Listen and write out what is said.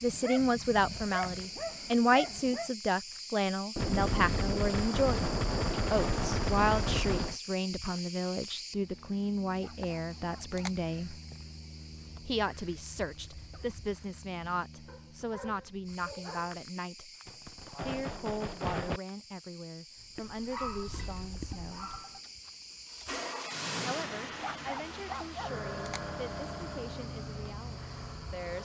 The sitting was without formality, in white suits of duck, flannel, and alpaca were the majority. Oaths, wild shrieks rained upon the village through the clean white air of that spring day. "He ought to be searched, this business man ought, so as not to be knocking about at night." Clear cold water ran everywhere from under the loose thawing snow. However, I venture to assure you that this temptation is a reality. There's